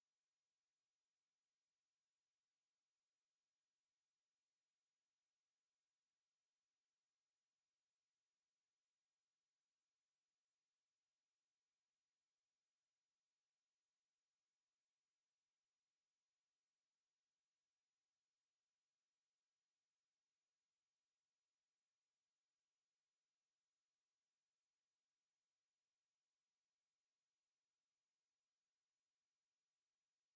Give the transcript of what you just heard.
(no speech)